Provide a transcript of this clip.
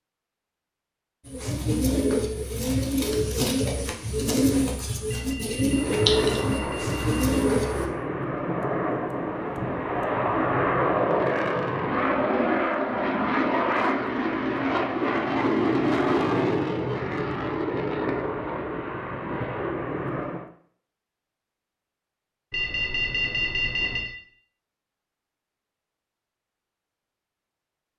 (no speech)